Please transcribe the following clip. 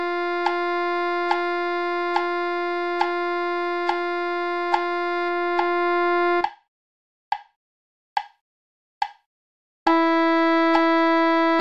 (no speech)